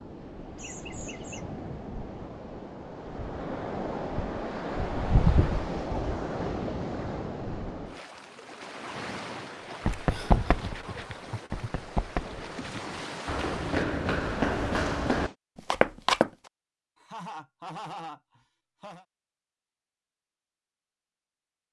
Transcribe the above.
(no speech)